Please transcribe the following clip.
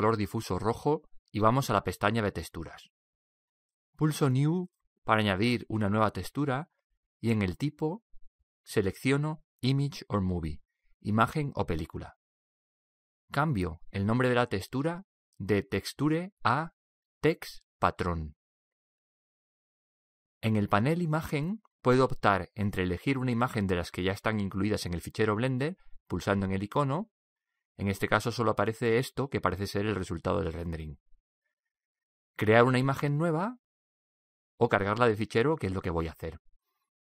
color difuso rojo y vamos a la pestaña de texturas. Pulso New para añadir una nueva textura y en el tipo selecciono Image or Movie, imagen o película. Cambio el nombre de la textura de Texture a Text Patrón. En el panel Imagen puedo optar entre elegir una imagen de las que ya están incluidas en el fichero Blender pulsando en el icono. En este caso solo aparece esto, que parece ser el resultado del rendering. Crear una imagen nueva o cargarla de fichero, que es lo que voy a hacer.